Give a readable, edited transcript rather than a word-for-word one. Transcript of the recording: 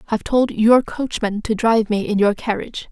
I've told your coachman to drive me in your carriage.